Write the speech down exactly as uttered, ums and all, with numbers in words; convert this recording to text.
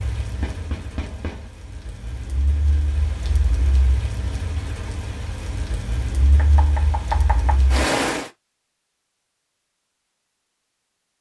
(no speech)